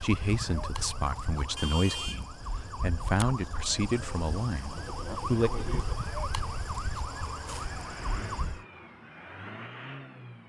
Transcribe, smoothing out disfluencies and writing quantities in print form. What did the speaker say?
She hastened to the spot from which the noise came, and found it proceeded from a lion who lay